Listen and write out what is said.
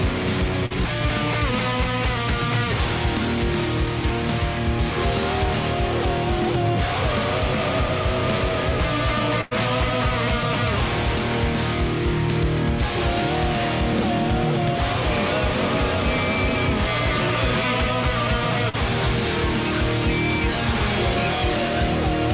(no speech)